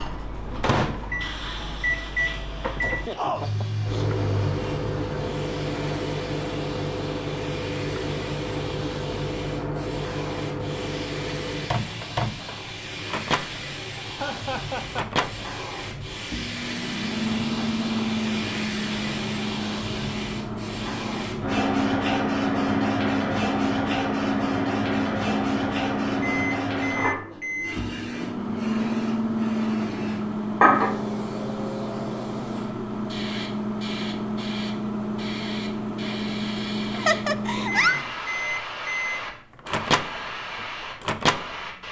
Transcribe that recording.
(no speech)